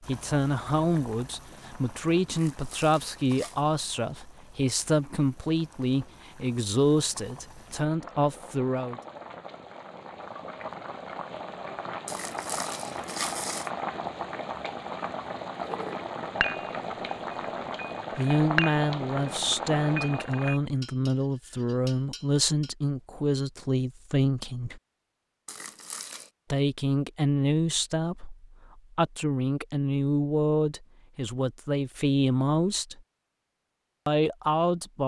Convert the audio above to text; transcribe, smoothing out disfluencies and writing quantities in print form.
He turned homewards, but reaching Petrovsky Ostrov, he stopped completely exhausted, turned off the road. The young man, left standing alone in the middle of the room, listened inquisitively, thinking, taking a new step, uttering a new word is what they fear most. I out